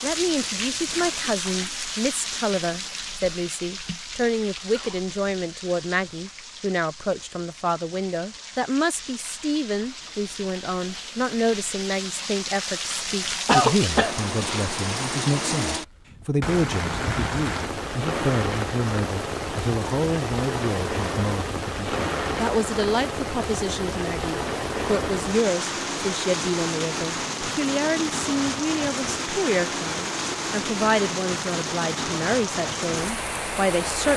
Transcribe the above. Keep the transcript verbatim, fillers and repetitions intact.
"Let me introduce you to my cousin, Miss Tulliver," said Lucy, turning with wicked enjoyment toward Maggie, who now approached from the farther window. "That must be Stephen," Lucy went on, not noticing Maggie's faint effort to speak. But here, in God's blessing, it was not so, for they burgeoned and they grew, and got further and grew noble, until the whole wide world had marvel of each other. That was a delightful proposition to Maggie, for it was yours since she had been on the river. Peculiarity seemed really of a superior kind, and provided one is not obliged to marry such women, why they certainly